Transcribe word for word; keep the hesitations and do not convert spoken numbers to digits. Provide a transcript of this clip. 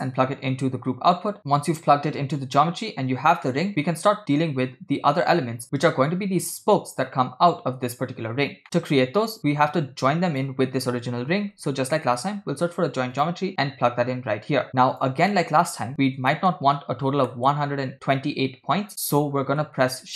and plug it into the group output. Once you've plugged it into the geometry and you have the ring, we can start dealing with the other elements, which are going to be these spokes that come out of this particular ring. To create those, we have to join them in with this original ring. So just like last time, we'll search for a joint geometry and plug that in right here. Now, again, like last time, we might not want a total of one hundred twenty-eight points. So we're going to press